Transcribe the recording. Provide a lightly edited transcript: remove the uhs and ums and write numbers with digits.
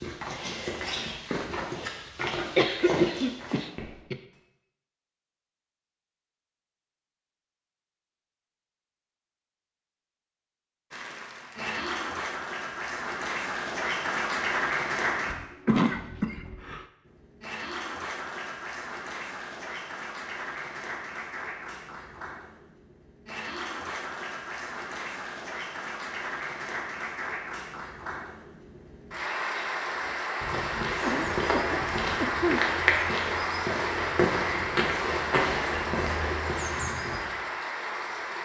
(no speech)